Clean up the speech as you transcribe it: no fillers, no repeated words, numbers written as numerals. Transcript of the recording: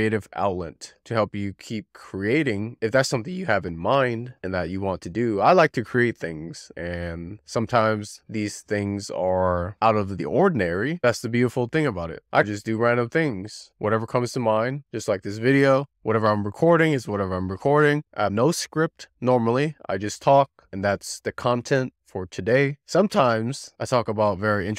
creative outlet to help you keep creating. If that's something you have in mind and that you want to do, I like to create things, and sometimes these things are out of the ordinary. That's the beautiful thing about it. I just do random things, whatever comes to mind, just like this video. Whatever I'm recording is whatever I'm recording. I have no script normally. I just talk, and that's the content for today. Sometimes I talk about very interesting